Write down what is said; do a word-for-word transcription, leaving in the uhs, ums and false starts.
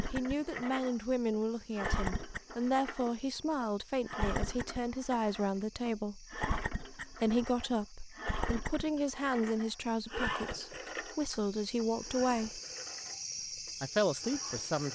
He knew that men and women were looking at him, and therefore he smiled faintly as he turned his eyes round the table. Then he got up, and putting his hands in his trouser pockets, whistled as he walked away. I fell asleep for some